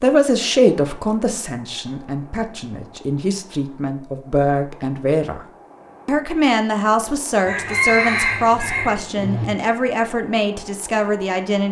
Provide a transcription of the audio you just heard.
There was a shade of condescension and patronage in his treatment of Berg and Vera. At her command, the house was searched, the servants cross-questioned, and every effort made to discover the identity